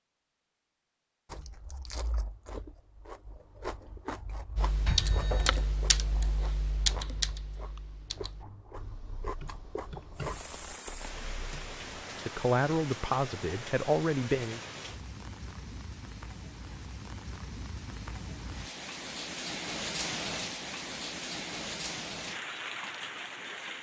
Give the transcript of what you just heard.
The collateral deposited had already been